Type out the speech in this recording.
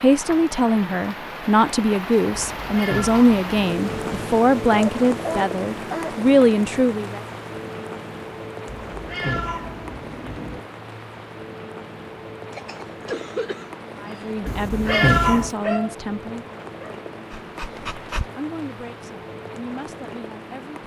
Hastily telling her not to be a goose and that it was only a game, the four blanketed, feathered, really and truly ivory and ebony of King Solomon's temple. I'm going to break something, and you must let me have every